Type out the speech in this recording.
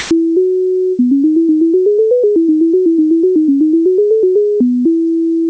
(no speech)